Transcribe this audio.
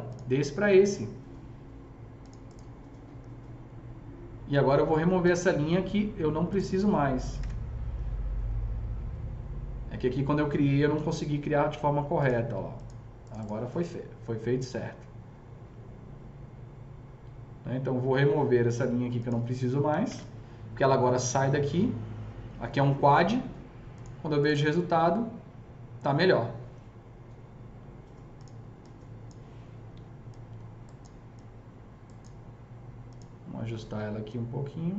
desse para esse. E agora eu vou remover essa linha que eu não preciso mais. É que aqui quando eu criei eu não consegui criar de forma correta, ó. Agora foi feito certo. Então vou remover essa linha aqui que eu não preciso mais, porque ela agora sai daqui. Aqui é um quad. Quando eu vejo o resultado, tá melhor. Vamos ajustar ela aqui um pouquinho.